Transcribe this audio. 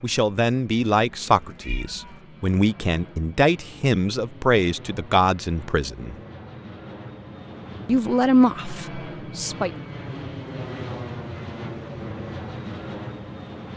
We shall then be like Socrates, when we can indite hymns of praise to the gods in prison. You've let him off. Spite.